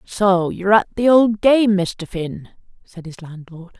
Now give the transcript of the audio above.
"So you're at the old game, Mr. Finn," said his landlord.